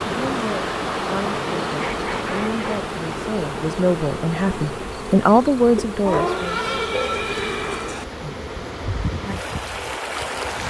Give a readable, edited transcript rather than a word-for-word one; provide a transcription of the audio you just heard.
Was noble and happy, and all the words of Doris were